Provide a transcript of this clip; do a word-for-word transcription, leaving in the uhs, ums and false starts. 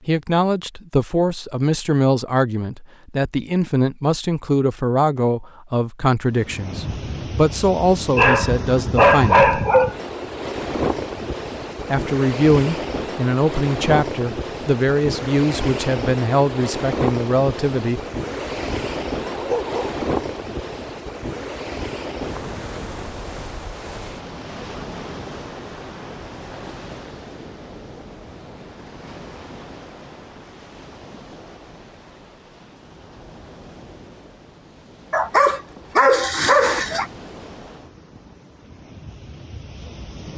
He acknowledged the force of Mister Mill's argument that the infinite must include a farrago of contradictions. But so also, he said, does the finite. After reviewing, in an opening chapter, the various views which have been held respecting the relativity